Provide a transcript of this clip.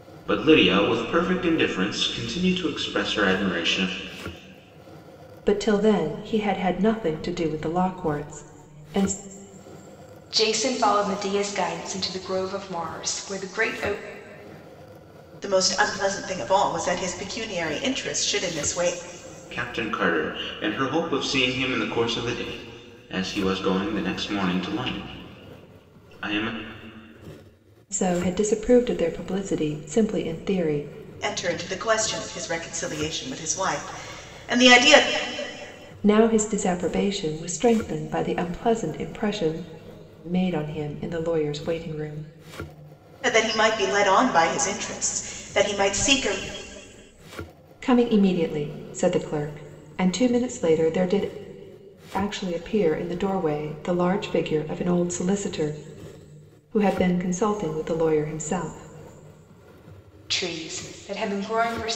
But Lydia, with perfect indifference, continued to express her admiration of him. But till then he had had nothing to do with the Lockhorts, and Jason followed Medea's guidance into the Grove of Mars, where the great oak... The most unpleasant thing of all was that his pecuniary interest should in this way... Captain Carter, and her hope of seeing him in the course of the day, as he was going the next morning to London. So had disapproved of their publicity simply in theory. Enter into the question of his reconciliation with his wife, and the idea... Now his disapprobation was strengthened by the unpleasant impression made on him in the lawyer's waiting room. That he might be led on by his interests, that he might seek a... Coming immediately, said the clerk, and 2 minutes later there did actually appear in the doorway the large figure of an old solicitor, who had been consulting with the lawyer himself. Trees that had been growing for